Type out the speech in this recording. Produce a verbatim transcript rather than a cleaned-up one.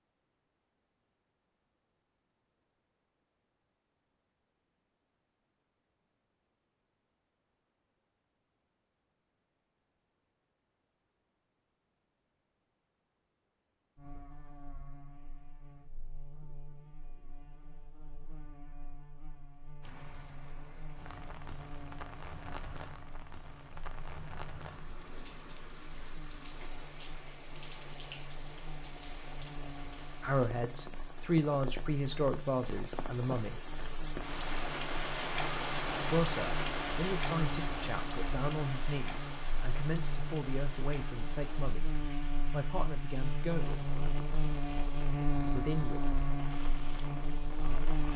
Arrowheads, three large prehistoric vases, and a mummy. Well, sir, when the scientific chap got down on his knees and commenced to pour the earth away from the fake mummy, my partner began to gurgle. With Ingrid.